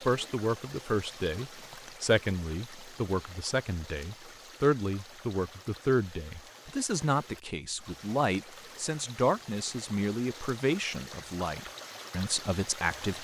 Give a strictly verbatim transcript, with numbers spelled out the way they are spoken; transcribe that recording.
First, the work of the first day. Secondly, the work of the second day. Thirdly, the work of the third day. This is not the case with light, since darkness is merely a privation of light, of its active